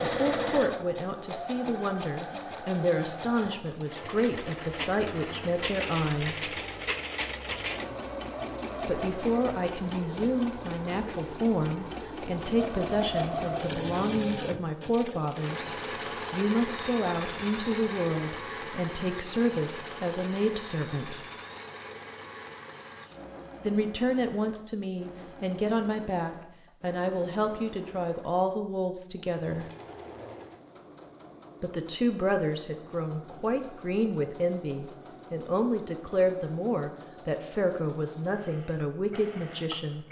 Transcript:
The whole court went out to see the wonder, and their astonishment was great at the sight which met their eyes. But before I can resume my natural form, and take possession of the belongings of my forefathers, you must go out into the world and take service as a maidservant. Then return at once to me and get on my back, and I will help you to drive all the wolves together." But the two brothers had grown quite green with envy, and only declared the more that Ferko was nothing but a wicked magician.